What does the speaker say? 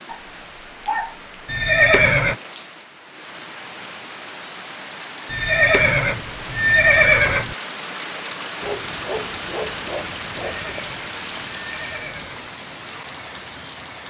(no speech)